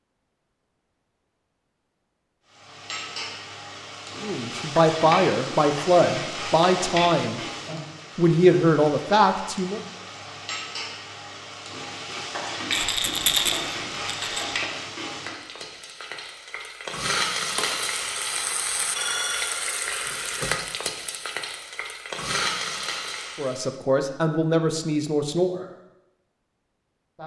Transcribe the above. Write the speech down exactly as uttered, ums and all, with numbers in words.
By fire, by flood, by time. When he had heard all the facts, he went. For us, of course, and will never sneeze nor snore.